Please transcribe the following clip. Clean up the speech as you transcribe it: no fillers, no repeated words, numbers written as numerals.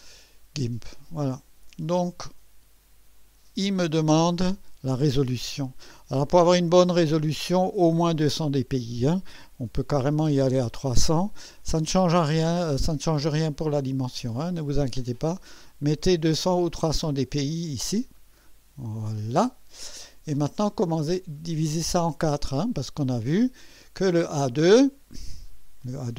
GIMP. Voilà. Donc, il me demande la résolution. Alors, pour avoir une bonne résolution, au moins 200 dpi. Hein. On peut carrément y aller à 300. Ça ne change rien pour la dimension. Hein. Ne vous inquiétez pas. Mettez 200 ou 300 dpi ici. Voilà. Et maintenant, commencez à diviser ça en 4. Hein, parce qu'on a vu que le A2